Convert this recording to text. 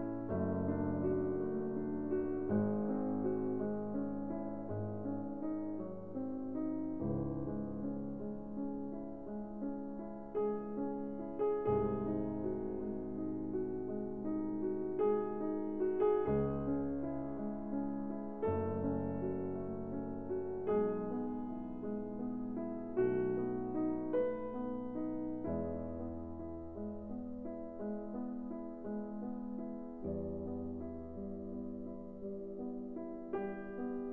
(no speech)